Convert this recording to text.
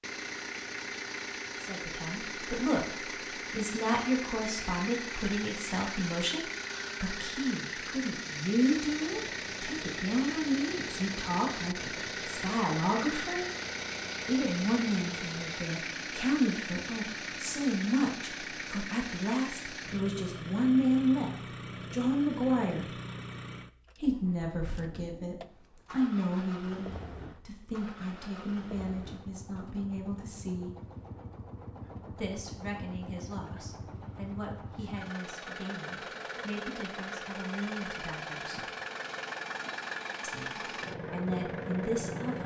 said the cat. "But look, is not your correspondent putting itself in motion?" "But Keith, couldn't you do it? Take it down on leads. You talk like a stylographer. Even one man can make that. Counted for, so much. For at the last, there was just one man left. John Maguire. He'd never forgive it. I know he wouldn't. To think I'd taken advantage of his not being able to see." This, reckoning his loss, and what he had missed for gaining, made the difference of $1 million to Danvers. And that in this other